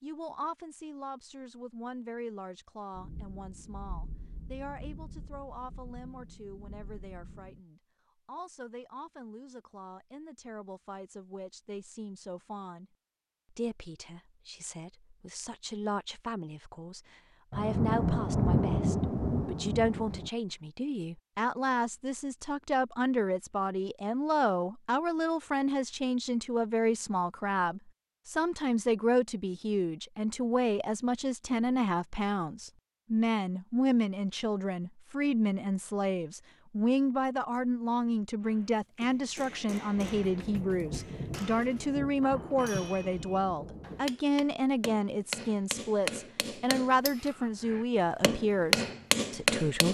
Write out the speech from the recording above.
You will often see lobsters with one very large claw and one small. They are able to throw off a limb or two whenever they are frightened. Also, they often lose a claw in the terrible fights of which they seem so fond. "Dear Peter," she said, "with such a large family, of course, I have now passed my best. But you don't want to change me, do you?" At last, this is tucked up under its body, and lo, our little friend has changed into a very small crab. Sometimes they grow to be huge, and to weigh as much as 10.5 pounds. Men, women, and children, freedmen and slaves, winged by the ardent longing to bring death and destruction on the hated Hebrews, darted to the remote quarter where they dwelled. Again and again its skin splits, and a rather different Zoea appears. "Is it Tootles?"